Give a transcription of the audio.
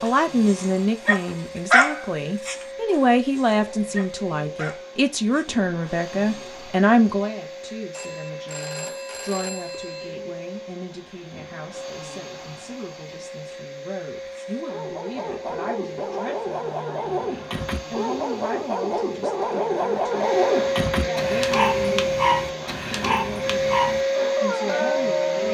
Aladdin isn't a nickname, exactly. Anyway, he laughed and seemed to like it. It's your turn, Rebecca. And I'm glad, too, said Emma Jane, drawing up to a gateway and indicating a house that was set a considerable distance from the road. You wouldn't believe it, but I was a dreadful woman, and only riding until just the and so